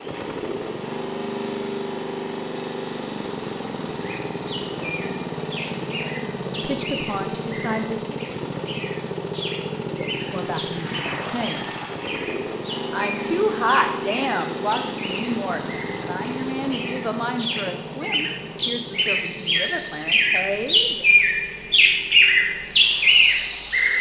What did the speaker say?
Pitch the pod to the side with you. Let's go back. Okay. I'm too hot. Damn. Walk me more. Find your man and give a line for a swim. Here's the Serpentine River, Clarence. Hey.